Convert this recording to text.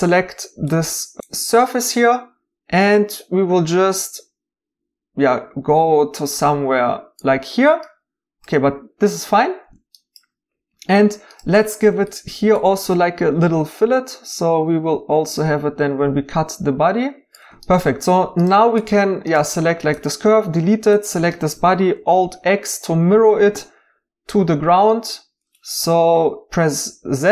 select this surface here, and we will just, go to somewhere like here. Okay, but this is fine. And let's give it here also like a little fillet. So we will also have it then when we cut the body. Perfect. So now we can, select like this curve, delete it, select this body, Alt X to mirror it to the ground. So press Z